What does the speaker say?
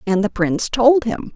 And the prince told him.